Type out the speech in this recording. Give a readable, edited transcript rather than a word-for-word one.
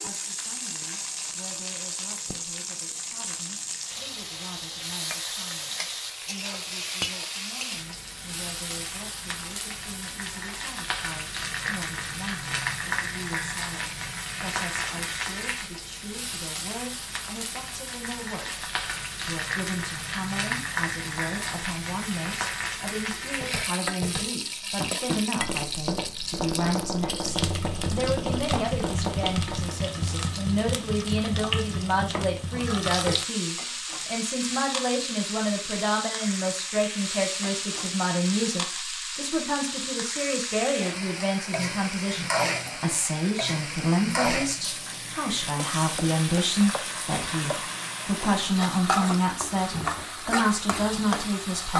As for family, where there is likelihood of its pardoning, we would rather demand a trial. And those which relate to morning, where there is likelihood of being easily satisfied, not its wonder, but the real sorrow. Let us fight sure to be true to their word and effective in their work. We are given to hammering, as it were, upon one note of inferior caliber indeed, but thin enough, I think, to be ranked next. There would be many other disadvantages of such a system, notably the inability to modulate freely the other keys. And since modulation is one of the predominant and most striking characteristics of modern music, this would constitute a serious barrier to advances in composition. A sage and philanthropist? How should I have the ambition? Said he. Pour passionate en coming at certain, the master does not take his part.